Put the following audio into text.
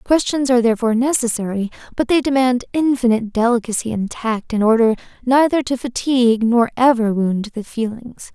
Questions are therefore necessary, but they demand infinite delicacy and tact in order neither to fatigue nor ever wound the feelings.